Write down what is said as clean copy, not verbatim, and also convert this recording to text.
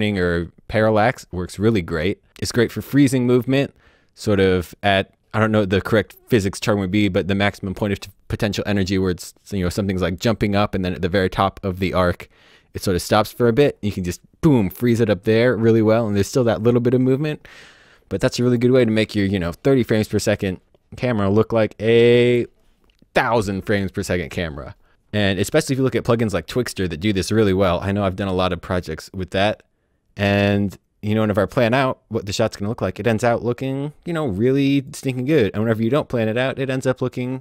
or parallax, works really great. It's great for freezing movement, sort of at, I don't know what the correct physics term would be, but the maximum point of potential energy where it's, you know, something's like jumping up and then at the very top of the arc, it sort of stops for a bit. You can just, boom, freeze it up there really well. And there's still that little bit of movement, but that's a really good way to make your, you know, 30 frames per second camera look like a 1,000 frames per second camera. And especially if you look at plugins like Twixtor that do this really well. I know I've done a lot of projects with that. And, you know, whenever I plan out what the shot's going to look like, it ends out looking, you know, really stinking good. And whenever you don't plan it out, it ends up looking